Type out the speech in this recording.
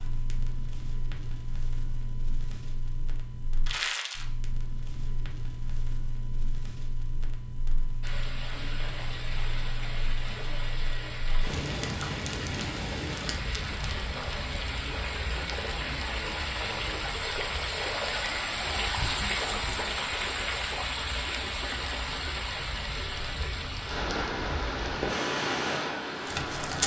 (no speech)